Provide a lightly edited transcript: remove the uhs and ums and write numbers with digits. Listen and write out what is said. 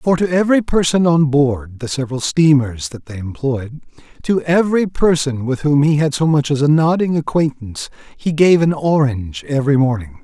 For to every person on board the several steamers that they employed, to every person with whom he had so much as a nodding acquaintance, he gave an orange every morning.